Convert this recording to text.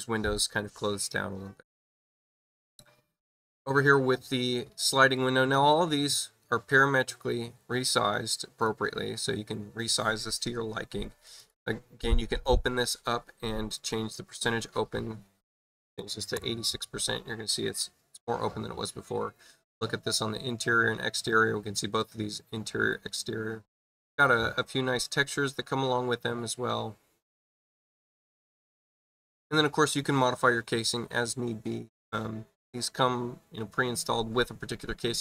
windows kind of closed down a little bit. Over here with the sliding window, now all of these are parametrically resized appropriately, so you can resize this to your liking. Again, you can open this up and change the percentage open. It's just to 86%. You're going to see it's more open than it was before. Look at this on the interior and exterior. We can see both of these interior, exterior. Got a few nice textures that come along with them as well. And then, of course, you can modify your casing as need be. These come, pre-installed with a particular casing.